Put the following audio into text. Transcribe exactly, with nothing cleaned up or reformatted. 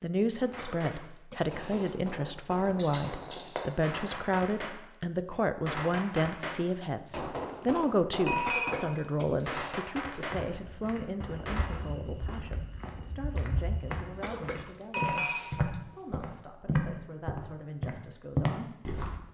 The news had spread, had excited interest far and wide. The bench was crowded, and the court was one dense sea of heads. "Then I'll go too," thundered Roland, who, truth to say, had flown into an uncontrollable passion, startling Jenkins and arousing Mister Galloway. "I'll not stop at a place where that sort of injustice goes on."